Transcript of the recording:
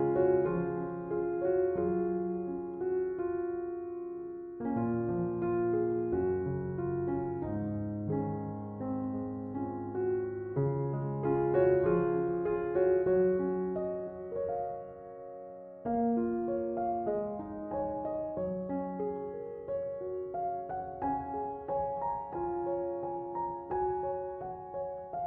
(no speech)